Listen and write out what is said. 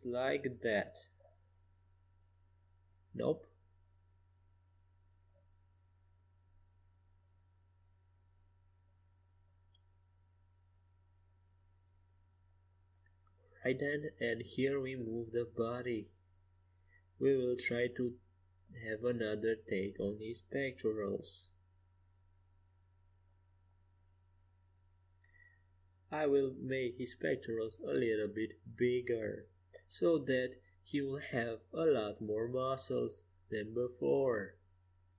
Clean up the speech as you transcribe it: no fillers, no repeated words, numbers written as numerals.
like that. Nope. Right then, and here we move the body. We will try to have another take on his pectorals. I will make his pectorals a little bit bigger, so that he will have a lot more muscles than before.